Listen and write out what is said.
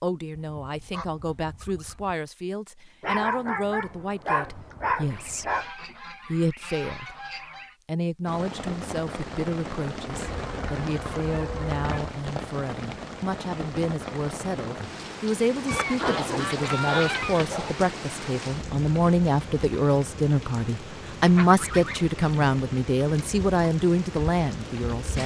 Oh dear, no, I think I'll go back through the Squire's fields and out on the road at the White Gate. Yes, he had failed, and he acknowledged to himself with bitter reproaches that he had failed now and forever. Much having been, as it were, settled, he was able to speak of his visit as a matter of course at the breakfast table on the morning after the Earl's dinner party. "I must get you to come round with me, Dale, and see what I am doing to the land," the Earl said.